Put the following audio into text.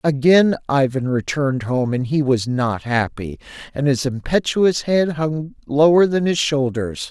Again Ivan returned home, and he was not happy, and his impetuous head hung lower than his shoulders.